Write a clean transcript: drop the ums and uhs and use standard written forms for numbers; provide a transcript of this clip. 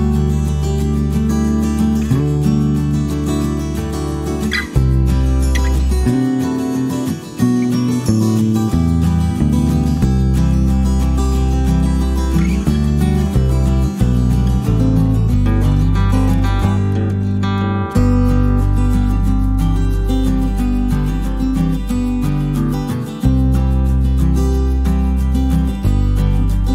(no speech)